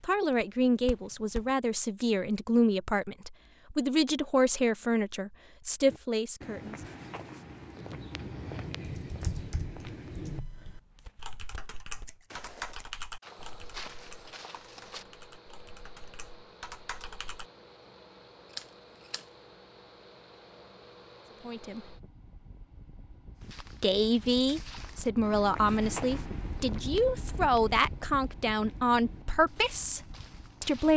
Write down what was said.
parlor at Green Gables was a rather severe and gloomy apartment, with rigid horsehair furniture, stiff lace curtains. Point him. Davy, said Marilla ominously, did you throw that conch down on purpose? Mr. Blair